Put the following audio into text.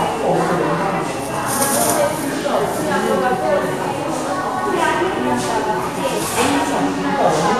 (no speech)